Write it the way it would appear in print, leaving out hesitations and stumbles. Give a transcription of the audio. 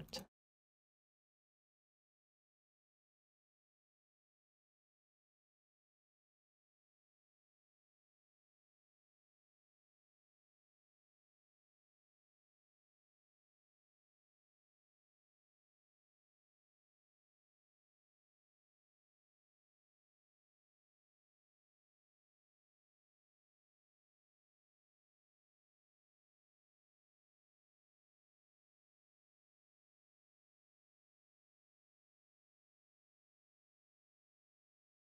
(no speech)